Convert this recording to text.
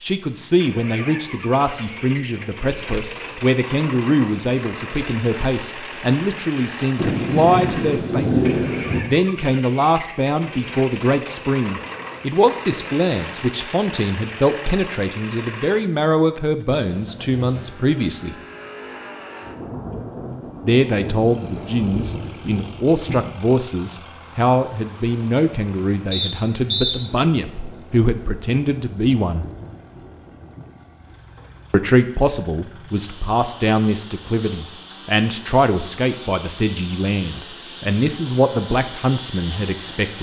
She could see when they reached the grassy fringe of the precipice where the kangaroo was able to quicken her pace and literally seemed to fly to their fate. Then came the last bound before the great spring. It was this glance which Fantine had felt penetrating to the very marrow of her bones 2 months previously. There they told the djinns, in awestruck voices, how it had been no kangaroo they had hunted, but the bunyip, who had pretended to be one. The retreat possible was to pass down this declivity, and try to escape by the sedgy land, and this is what the black huntsman had expected.